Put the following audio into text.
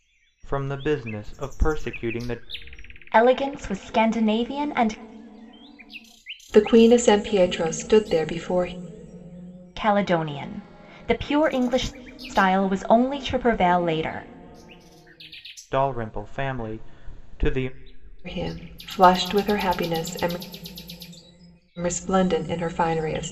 from the business of persecuting the elegance was Scandinavian and the Queen of San Pietro stood there before him. Caledonian. The pure English style was only to prevail later. Dalrymple family to the him, flushed with her happiness and resplendent in her finery of